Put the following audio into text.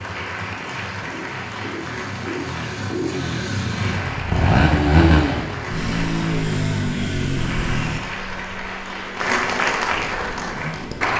(no speech)